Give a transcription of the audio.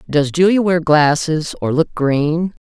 Does Julia wear glasses or look green?